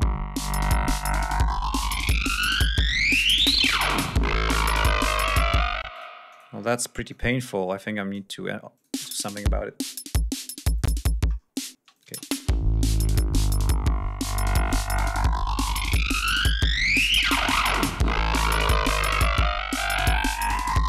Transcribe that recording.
Well, that's pretty painful. I think I need to do something about it.